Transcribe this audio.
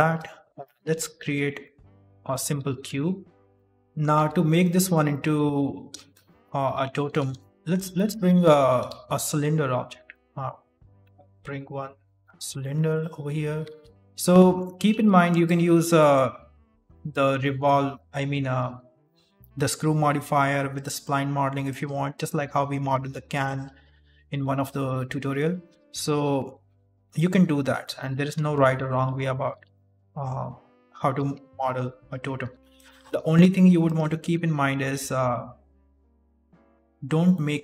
that, let's create a simple cube. Now to make this one into a totem, let's bring a cylinder object. Bring one cylinder over here. So keep in mind you can use the revolve, the screw modifier with the spline modeling if you want, just like how we modeled the can in one of the tutorial. So you can do that, and there is no right or wrong way about how to model a totem. The only thing you would want to keep in mind is don't make